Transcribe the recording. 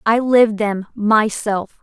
I lived them myself.